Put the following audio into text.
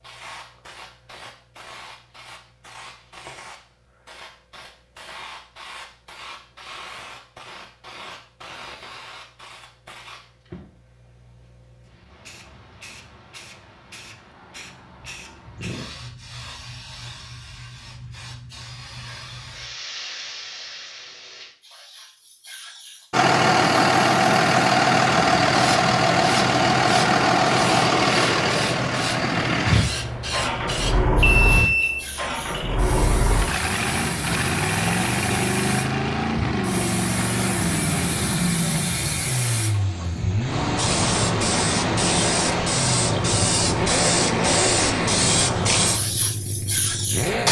Yeah.